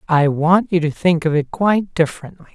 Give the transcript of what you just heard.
I want you to think of it quite differently.